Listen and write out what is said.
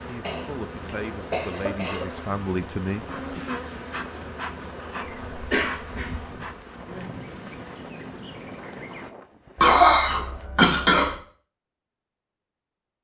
He's full of the favours of the ladies of his family to me.